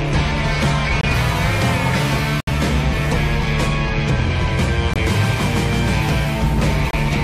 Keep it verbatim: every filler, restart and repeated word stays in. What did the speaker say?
(no speech)